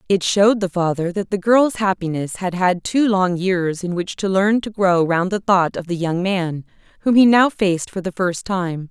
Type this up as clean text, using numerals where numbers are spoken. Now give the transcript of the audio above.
It showed the father that the girl's happiness had had 2 long years in which to learn to grow round the thought of the young man, whom he now faced for the first time.